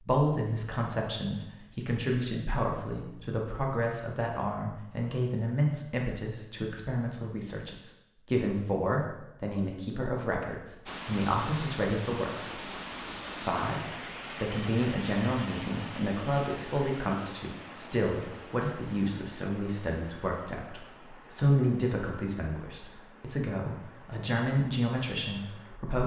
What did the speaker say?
Bold in his conceptions, he contributed powerfully to the progress of that arm and gave an immense impetus to experimental researches. Given 4, they name a keeper of records, and the office is ready for work. 5, they convene a general meeting, and the club is fully constituted. Still, what is the use of so many studies worked out, so many difficulties vanquished? Years ago, a German geometrician proposed